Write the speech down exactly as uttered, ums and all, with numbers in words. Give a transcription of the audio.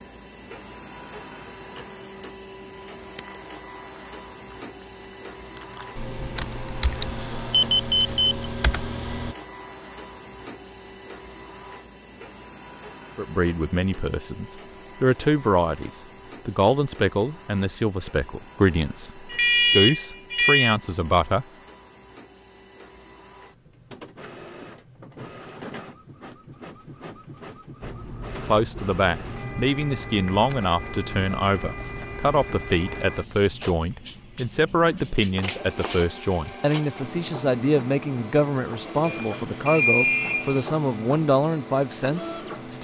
Breed with many persons. There are two varieties, the golden speckled and the silver speckled. Ingredients: goose, three ounces of butter, close to the back, leaving the skin long enough to turn over. Cut off the feet at the first joint, then separate the pinions at the first joint. Adding the facetious idea of making the government responsible for the cargo for the sum of one dollar and five cents.